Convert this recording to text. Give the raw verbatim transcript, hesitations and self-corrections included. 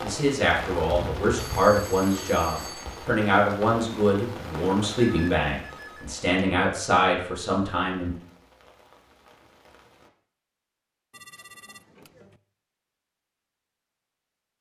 This is, after all, the worst part of one's job, turning out of one's good, warm sleeping bag and standing outside for some time and